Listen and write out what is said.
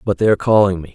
but they are calling me.